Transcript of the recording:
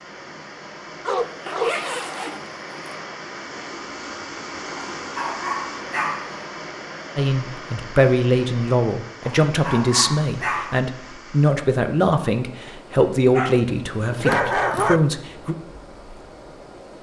and berry-laden laurel. I jumped up in dismay, and, not without laughing, helped the old lady to her feet. Crones